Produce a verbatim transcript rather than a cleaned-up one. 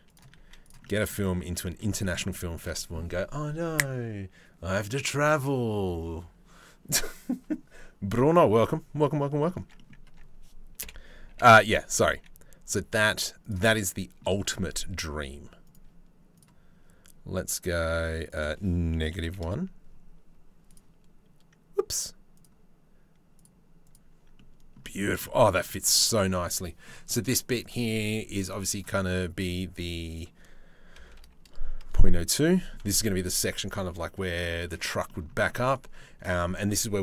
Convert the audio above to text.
get a film into an international film festival and go, oh no, I have to travel. Bruno, welcome, welcome, welcome, welcome. Uh, yeah, sorry. So that that is the ultimate dream. Let's go uh, negative one. Whoops. Beautiful. Oh, that fits so nicely. So this bit here is obviously kind of be the zero point zero two. This is going to be the section kind of like where the truck would back up. Um, and this is where